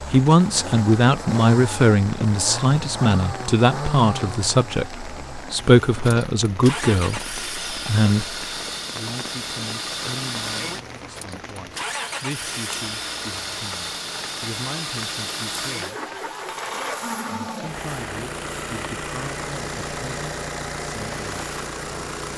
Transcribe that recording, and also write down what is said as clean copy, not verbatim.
He once, and without my referring in the slightest manner to that part of the subject, spoke of her as a good girl, and likely to make any man an excellent wife. This duty is keen, because my intention to be clear, and if I is deprived her of the pleasure.